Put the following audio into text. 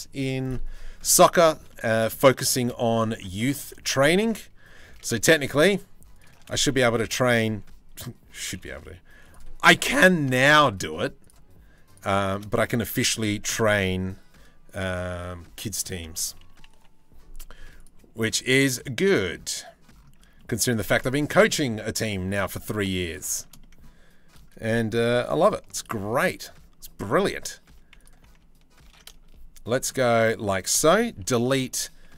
in soccer, focusing on youth training. So technically, I should be able to train. I can now do it, but I can officially train kids teams, which is good, considering the fact I've been coaching a team now for 3 years. And I love it. It's great. It's brilliant. Let's go like so. Delete